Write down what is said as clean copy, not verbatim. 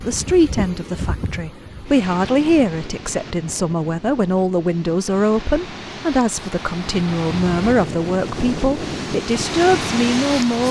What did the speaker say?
the street end of the factory. We hardly hear it except in summer weather when all the windows are open, and as for the continual murmur of the workpeople, it disturbs me no more